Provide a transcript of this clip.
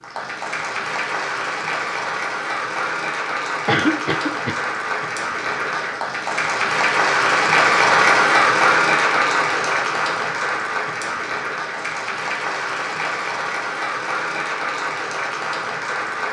(no speech)